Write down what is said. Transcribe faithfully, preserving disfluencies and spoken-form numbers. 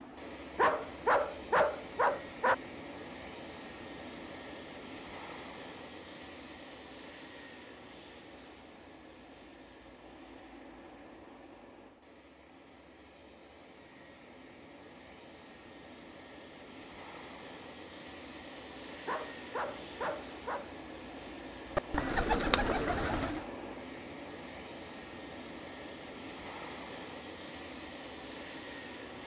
(no speech)